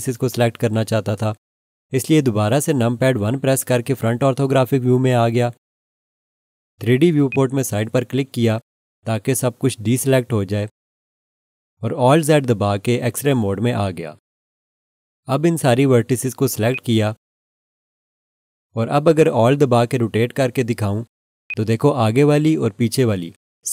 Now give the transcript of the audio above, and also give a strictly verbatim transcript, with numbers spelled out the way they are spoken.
को सिलेक्ट करना चाहता था, इसलिए दोबारा से नमपैड वन प्रेस करके फ्रंट ऑर्थोग्राफिक व्यू में आ गया। थ्री डी व्यू पोर्ट में साइड पर क्लिक किया ताकि सब कुछ डीसिलेक्ट हो जाए और ऑल्ट ज़ेड दबा के एक्सरे मोड में आ गया। अब इन सारी वर्टिसेस को सिलेक्ट किया और अब अगर ऑल्ट दबा के रोटेट करके दिखाऊं तो देखो आगे वाली और पीछे वाली